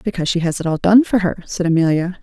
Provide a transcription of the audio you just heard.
because she has it all done for her, said Amelia.